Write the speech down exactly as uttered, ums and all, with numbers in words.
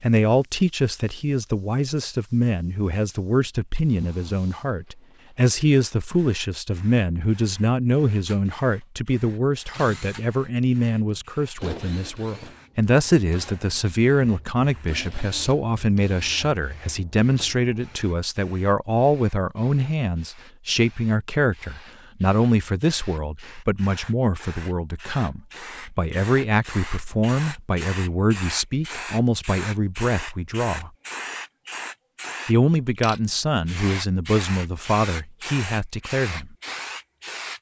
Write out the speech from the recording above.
and they all teach us that he is the wisest of men who has the worst opinion of his own heart, as he is the foolishest of men who does not know his own heart to be the worst heart that ever any man was cursed with in this world. And thus it is that the severe and laconic bishop has so often made us shudder as he demonstrated it to us that we are all with our own hands shaping our character, not only for this world, but much more for the world to come. By every act we perform, by every word we speak, almost by every breath we draw. The only begotten Son, who is in the bosom of the Father, he hath declared him.